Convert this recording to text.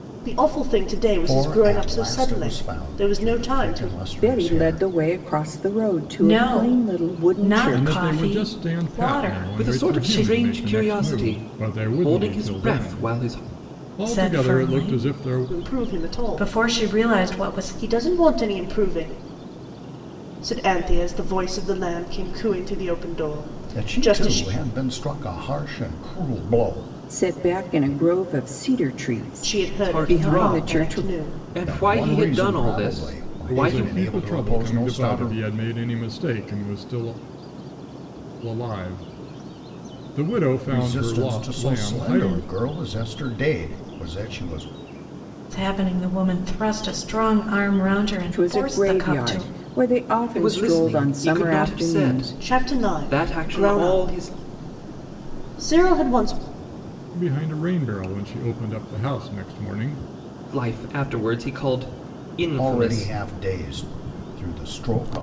The awful thing today was his growing up so suddenly. There was no time to... Betty led the way across the road to a plain little wooden church. Coffee, water. With a sort of strange curiosity, holding his breath while his... Altogether, it looked as if there... improve him at all. Before she realized what was... He doesn't want any improving, said Anthea as the voice of the lamb came cooing through the open door. That she too had been struck a harsh and cruel blow. Set back in a grove of cedar trees. She had heard behind the church. And why he had done all this. Why he had people trouble coming to find if he had made any mistake and was still alive. The widow found her lost lamb hiding. A girl as Esther Dade was that she was. It's happening. The woman thrust a strong arm around her and forced the cup to... where they often strolled on summer afternoons. Chapter 9. That actually all his... Cyril had once... behind a rain barrel when she opened up the house next morning. Life afterwards he called infamous. Already half dazed through the stroke of...